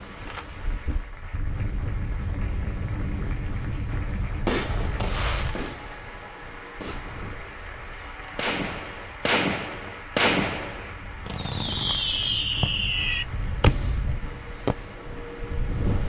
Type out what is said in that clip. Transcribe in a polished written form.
(no speech)